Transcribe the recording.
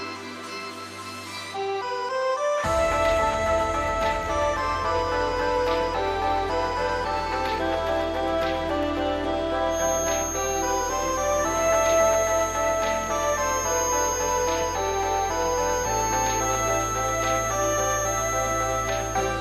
(no speech)